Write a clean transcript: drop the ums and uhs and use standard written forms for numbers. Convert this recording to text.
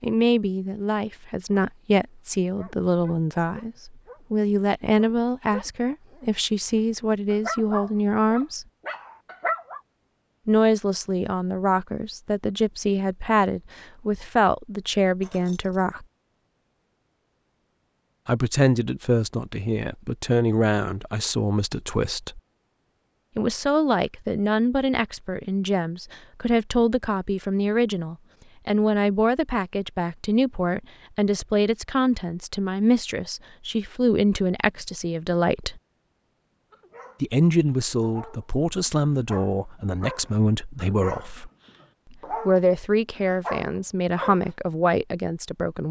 It may be that life has not yet sealed the little one's eyes. Will you let Annabel ask her if she sees what it is you hold in your arms?" Noiselessly on the rockers that the gypsy had padded with felt, the chair began to rock. I pretended at first not to hear, but turning round I saw Mr. Twist. It was so like that none but an expert in gems could have told the copy from the original, and when I bore the package back to Newport and displayed its contents to my mistress, she flew into an ecstasy of delight. The engine whistled, the porter slammed the door, and the next moment they were off. Where their 3 caravans made a hummock of white against a broken